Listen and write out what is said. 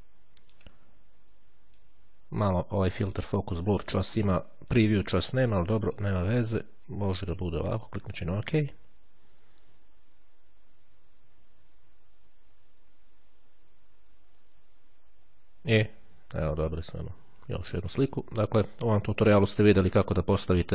Malo ovaj filter focus blur čas ima, preview čas nema, ali dobro, nema veze, može da bude ovako, kliknut ću na OK. Evo, dobili smo još jednu sliku. Dakle, u ovom tutorialu ste vidjeli kako da postavite